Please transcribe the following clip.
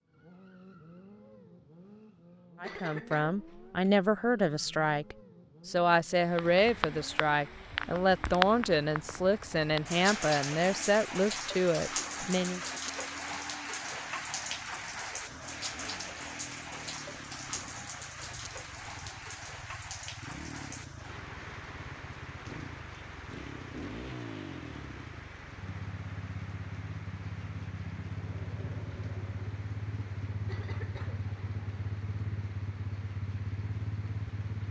I come from, I never heard of a strike. So I say hooray for the strike, and let Thornton and Slickson and Hampa and their set loose to it.